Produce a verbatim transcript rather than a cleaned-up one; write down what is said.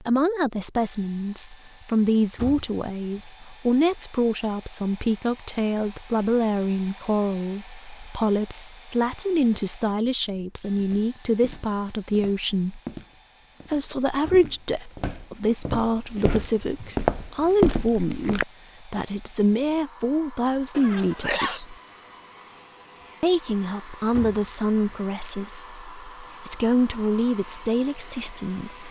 Among other specimens from these waterways were nets brought up some peacock-tailed Labellaria coral, polyps flattened into stylish shapes and unique to this part of the ocean. As for the average depth of this part of the Pacific, I'll inform you that it's a mere four thousand meters. Waking up under the sun caresses, it's going to relieve its daily existence